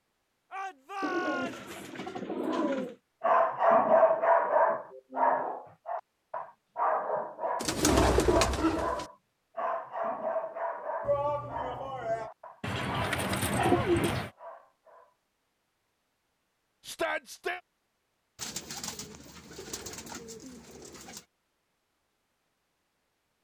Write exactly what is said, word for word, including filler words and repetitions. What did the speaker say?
Stand still!